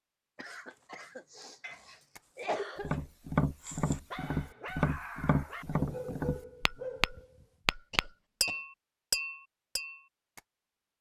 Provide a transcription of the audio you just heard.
(no speech)